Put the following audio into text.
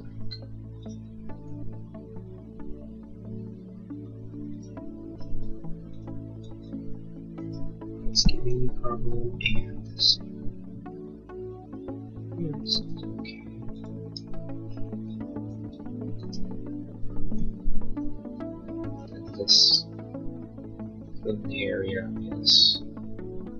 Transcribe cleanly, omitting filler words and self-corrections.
Thanksgiving problem and this. Yeah, this is okay. This little area is